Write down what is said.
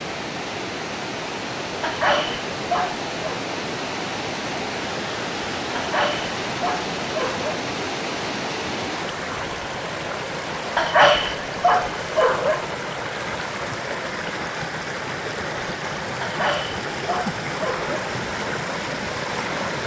(no speech)